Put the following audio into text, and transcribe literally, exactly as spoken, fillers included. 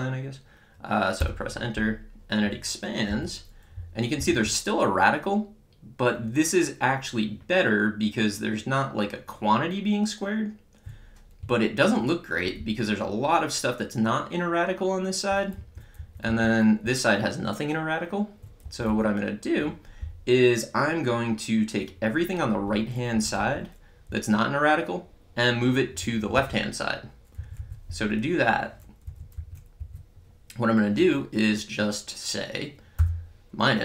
I guess. Uh, so press enter, and it expands, and you can see there's still a radical, but this is actually better because there's not like a quantity being squared, but it doesn't look great because there's a lot of stuff that's not in a radical on this side, and then this side has nothing in a radical. So what I'm going to do is I'm going to take everything on the right-hand side that's not in a radical and move it to the left-hand side. So to do that, what I'm going to do is just say minus